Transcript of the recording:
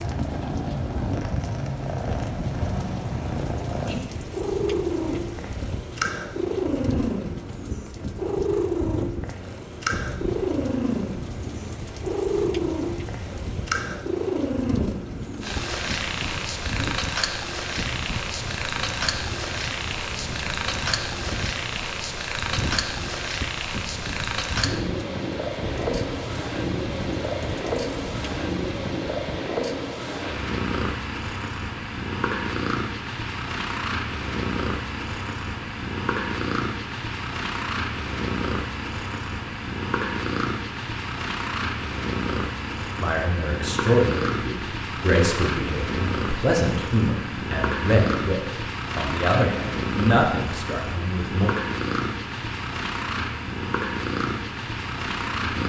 admire their extraordinary beauty, graceful behavior, pleasant humor, and ready wit. On the other hand, nothing struck him with more